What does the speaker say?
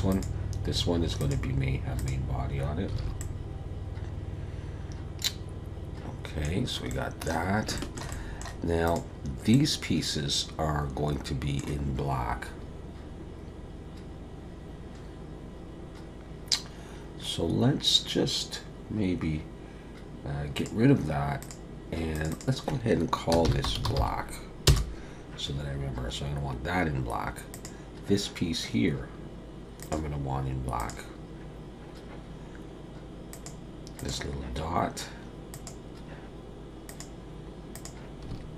This one is going to be have main body on it. Okay, so we got that. Now these pieces are going to be in black. So let's just maybe get rid of that, and let's go ahead and call this black so that I remember. So I'm going to want that in black. This piece here I'm going to want in black. This little dot.